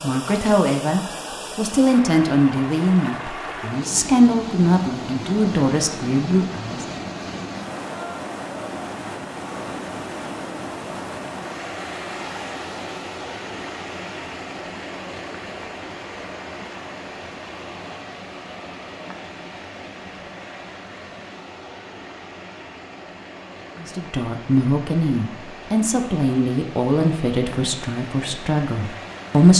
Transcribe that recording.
Margaret, however, was still intent on living up, and Mrs. Kendall could not look into her daughter's clear blue eyes. It was the dark mahogany, and so plainly all unfitted for strife or struggle, almost